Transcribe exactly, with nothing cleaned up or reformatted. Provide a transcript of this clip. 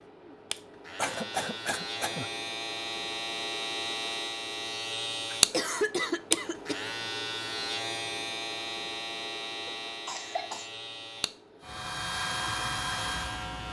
(no speech)